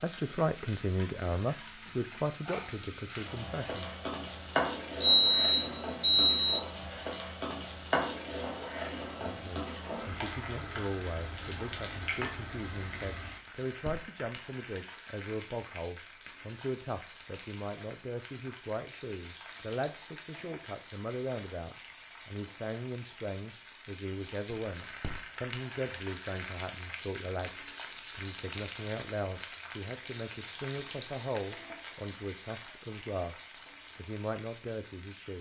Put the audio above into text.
As to fright, continued Alma, she was quite adopted because of the confession. And she did not draw away, but looked up in great confusion and said, so he tried to jump from the bridge over a bog hole onto a tuft that he might not dirty his bright shoes. The lads took the shortcut to muddy roundabout, and he sang and sprang as he was ever went. Something dreadful is going to happen, thought the lad, but he said nothing out loud. He had to make a swing across a hole onto a tuft of grass, that he might not dirty his shoes.